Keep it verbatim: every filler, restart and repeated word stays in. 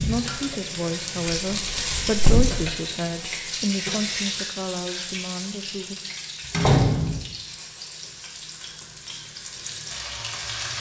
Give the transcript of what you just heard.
Not Peter's voice, however, but Joyce's was heard, in response to Mister Carlyle's demand of Hoover's